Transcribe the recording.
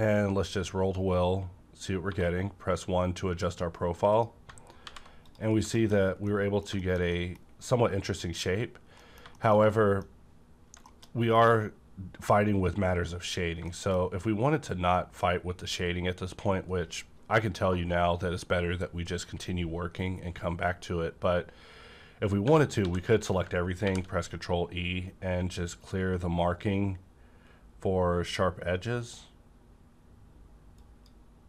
And let's just roll to will, see what we're getting. Press 1 to adjust our profile. And we see that we were able to get a somewhat interesting shape. However, we are fighting with matters of shading. So if we wanted to not fight with the shading at this point, which I can tell you now that it's better that we just continue working and come back to it. But if we wanted to, we could select everything, press Ctrl E, and just clear the marking for sharp edges.